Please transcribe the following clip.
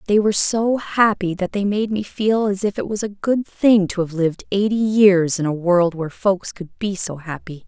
They were so happy that they made me feel as if it was a good thing to have lived 80 years in a world where folks could be so happy.